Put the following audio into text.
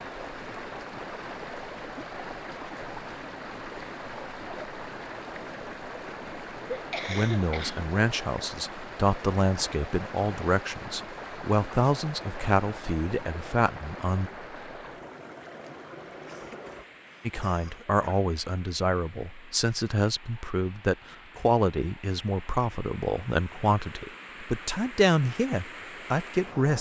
Windmills and ranch houses dot the landscape in all directions, while thousands of cattle feed and fatten on any kind are always undesirable, since it has been proved that quality is more profitable than quantity. But tied down here, I'd get rest.